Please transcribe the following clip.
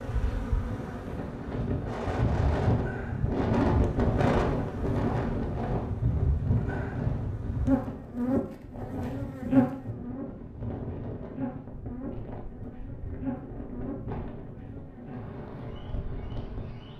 (no speech)